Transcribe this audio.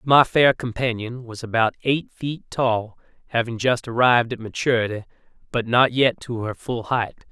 My fair companion was about 8 feet tall, having just arrived at maturity, but not yet to her full height.